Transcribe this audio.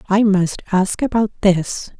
I must ask about this.